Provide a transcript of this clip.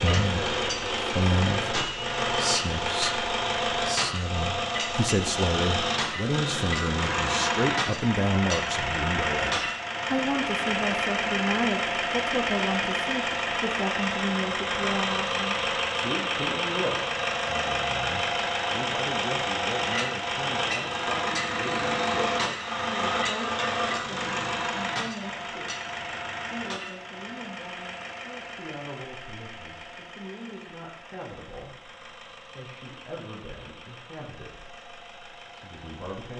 He said slowly, running his finger and making straight up and down marks on the window ledge. I want to see her softly married. That's what I want to see, she said, continuing to play her husband. See, come on, look. The community is not habitable, as she ever been inhabited. She didn't barbecue.